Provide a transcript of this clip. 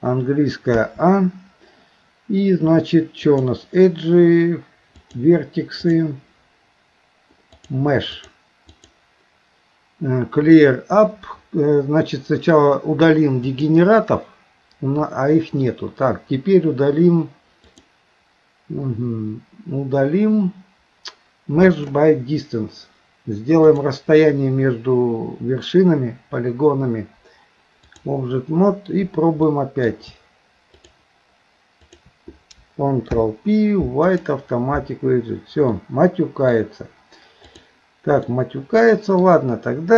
английская А. И значит, что у нас? Edge, вертексы, mesh. Clear up. Значит, сначала удалим дегенератов, а их нету. Так, теперь удалим mesh by distance. Сделаем расстояние между вершинами, полигонами. Object Mode и пробуем опять. Ctrl-P, White Automatic Widget. Все, матюкается. Так, матюкается. Ладно, тогда